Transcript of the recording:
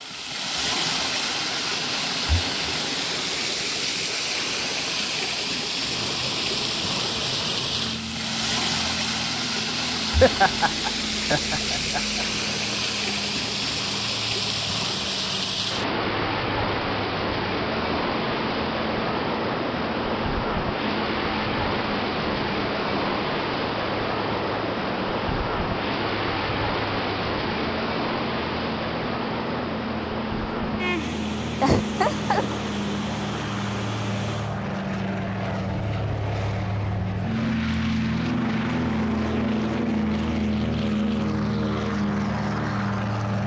(no speech)